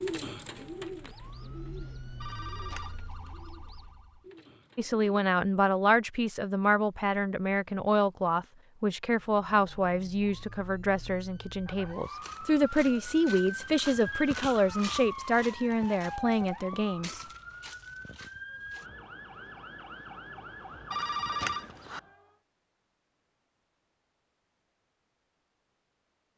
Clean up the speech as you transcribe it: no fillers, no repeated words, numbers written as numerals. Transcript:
Cecily went out and bought a large piece of the marble-patterned American oilcloth, which careful housewives use to cover dressers and kitchen tables. Through the pretty seaweeds, fishes of pretty colors and shapes darted here and there, playing at their games.